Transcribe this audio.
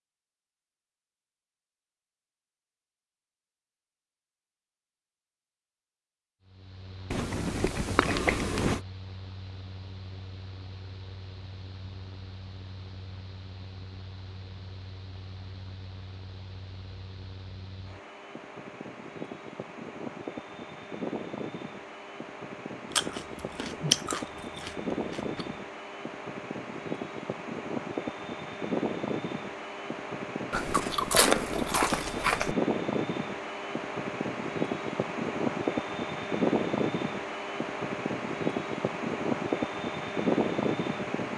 (no speech)